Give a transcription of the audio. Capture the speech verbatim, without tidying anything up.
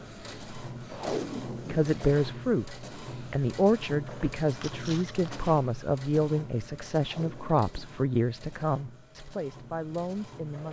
because it bears fruit, and the orchard because the trees give promise of yielding a succession of crops for years to come. It's placed by loans in the money.